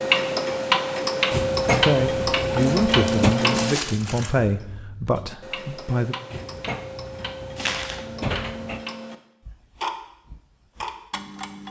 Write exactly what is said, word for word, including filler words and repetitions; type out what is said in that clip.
Today, you won't have been visiting Pompeii, but by the